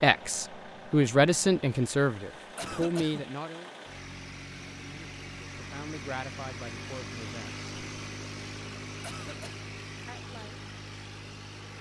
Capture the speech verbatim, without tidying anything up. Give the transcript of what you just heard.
X, who is reticent and conservative, told me that not only was profoundly gratified by the course of events,